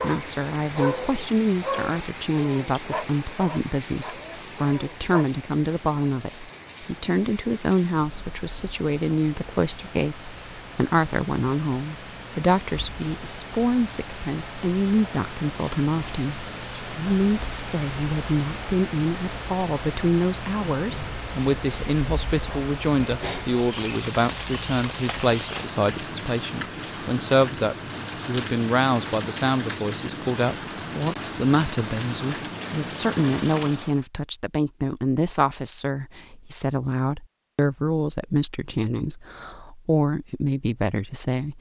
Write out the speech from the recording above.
Master, I have been questioning Mr. Arthur Channing about this unpleasant business, for I am determined to come to the bottom of it." He turned into his own house, which was situated near the cloister gates, and Arthur went on home. "The doctor's fee is 4 and 6pence, and you need not consult him often." "You mean to say you had not been in at all between those hours?" And with this inhospitable rejoinder the orderly was about to return to his place at the side of his patient, when Servadac, who had been roused by the sound of voices, called out, "What's the matter, Benzel?" "It is certain that no one can have touched the bank note in this office, sir," he said aloud. "There are rules at Mr. Channing's, or it may be better to say,